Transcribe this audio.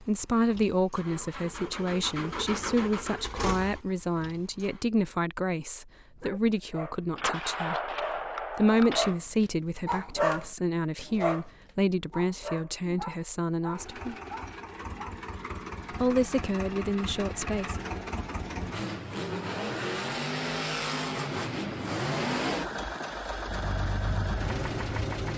In spite of the awkwardness of her situation, she stood with such quiet, resigned, yet dignified grace, that ridicule could not touch her. The moment she was seated with her back to us, and out of hearing, Lady de Brantefield turned to her son and asked him. All this occurred within the short space.